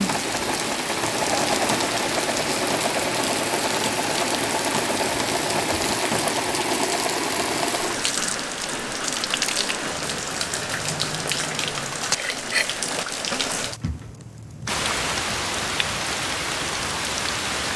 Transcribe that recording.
(no speech)